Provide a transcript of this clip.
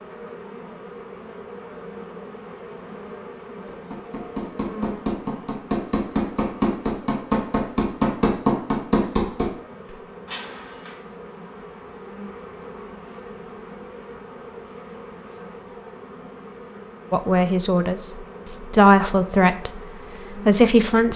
What were his orders? His direful threat, as if he fancied